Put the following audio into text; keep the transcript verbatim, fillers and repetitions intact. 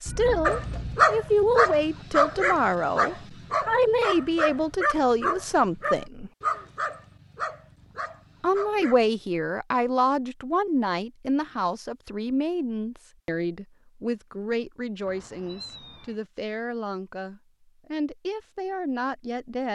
Still, if you will wait till tomorrow, I may be able to tell you something. On my way here, I lodged one night in the house of three maidens, married with great rejoicings to the fair Ilonka, and if they are not yet dead,